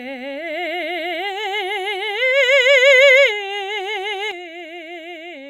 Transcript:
(no speech)